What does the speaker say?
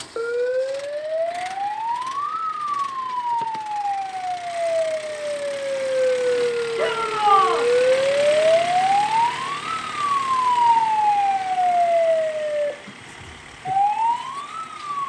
(no speech)